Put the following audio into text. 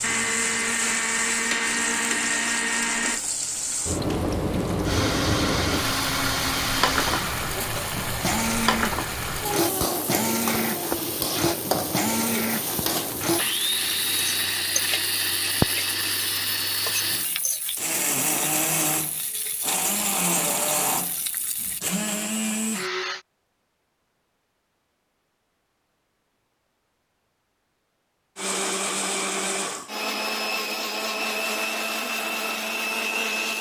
(no speech)